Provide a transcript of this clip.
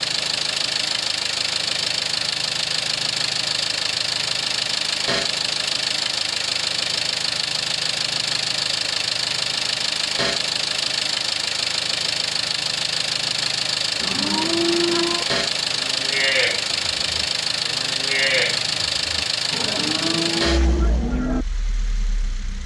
(no speech)